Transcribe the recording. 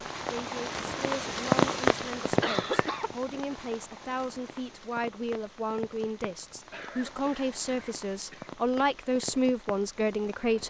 radiate a series of long insular spokes, holding in place a 1,000-feet wide wheel of wan green disks, whose concave surfaces, unlike those smooth ones girding the crater,